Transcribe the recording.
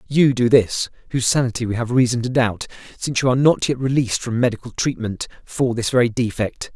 You do this, whose sanity we have reason to doubt, since you are not yet released from medical treatment for this very defect.